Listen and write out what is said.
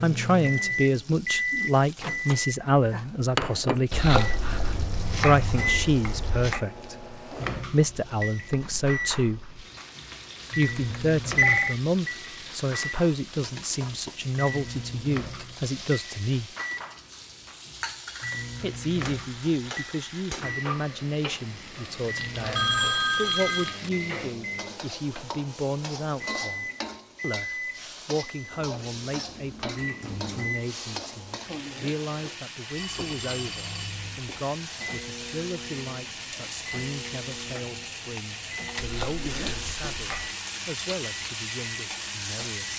I'm trying to be as much like Mrs. Allen as I possibly can, for I think she's perfect. Mr. Allen thinks so too. You've been 13 for a month, so I suppose it doesn't seem such a novelty to you as it does to me. It's easy for you because you have an imagination, retorted Diane. But what would you do if you had been born without one? Ella, walking home one late April evening from an aid meeting, realised that the winter was over and gone with the thrill of delight that spring never fails to bring to the oldest and saddest, as well as to the youngest and merriest.